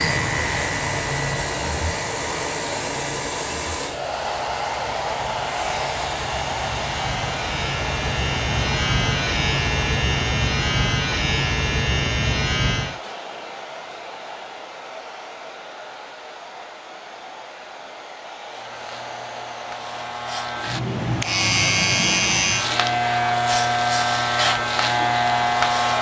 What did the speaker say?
(no speech)